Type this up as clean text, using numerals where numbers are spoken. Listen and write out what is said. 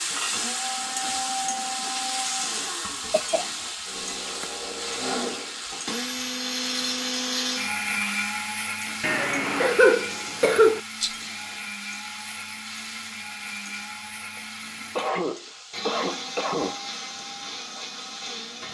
(no speech)